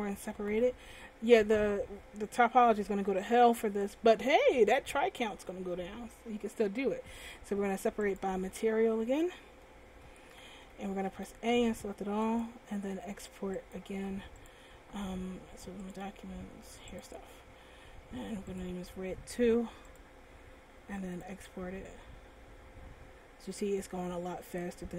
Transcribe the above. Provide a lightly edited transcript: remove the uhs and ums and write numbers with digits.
and separate it. Yeah, the topology is going to go to hell for this, but hey, that tri-count's going to go down, so you can still do it. So we're going to separate by material again, and we're going to press A and select it all, and then export again. So my documents, here stuff, and we're going to name this red 2, and then export it. So you see it's going a lot faster than